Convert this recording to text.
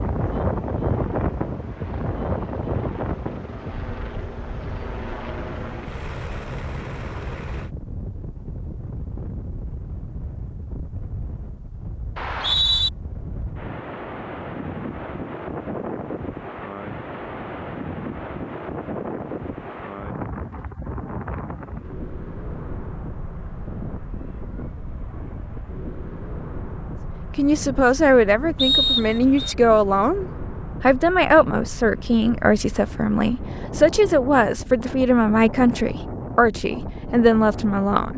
Can you suppose I would ever think of permitting you to go alone? I've done my utmost, Sir King, Archie said firmly, such as it was, for the freedom of my country. Archie, and then left him alone.